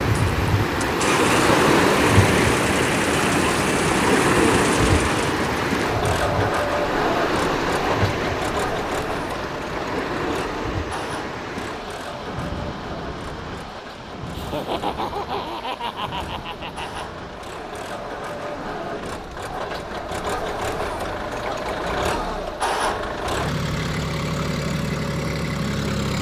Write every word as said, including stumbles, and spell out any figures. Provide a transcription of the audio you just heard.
(no speech)